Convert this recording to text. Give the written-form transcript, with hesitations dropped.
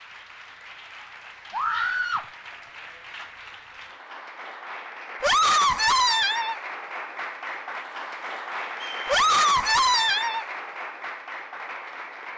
(no speech)